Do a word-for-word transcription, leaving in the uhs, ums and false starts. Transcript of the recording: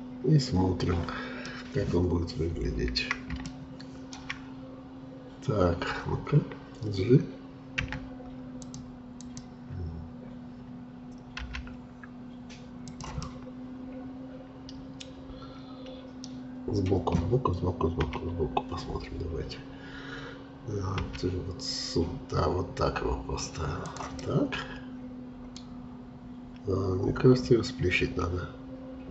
И смотрим, как он будет выглядеть. Так, ну-ка, держи. Сбоку, сбоку, сбоку, сбоку, сбоку посмотрим, давайте. Вот, вот сюда, вот так его поставим. Так. А, мне кажется, его сплющить надо.